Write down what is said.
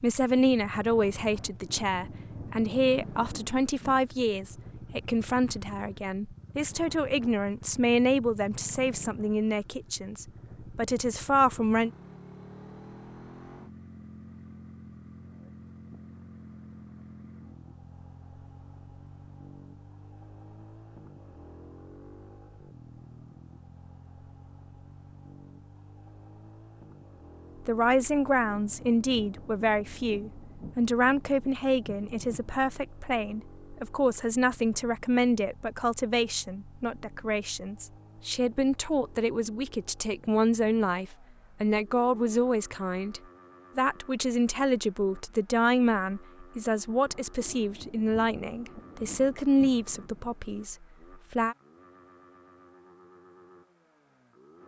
Miss Evelina had always hated the chair, and here, after 25 years, it confronted her again. This total ignorance may enable them to save something in their kitchens, but it is far from The rising grounds, indeed, were very few, and around Copenhagen it is a perfect plain, of course has nothing to recommend it but cultivation, not decorations. She had been taught that it was wicked to take one's own life, and that God was always kind. That which is intelligible to the dying man is as what is perceived in the lightning. The silken leaves of the poppies, flat